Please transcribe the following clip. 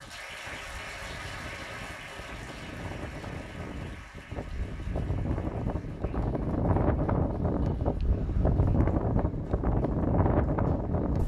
(no speech)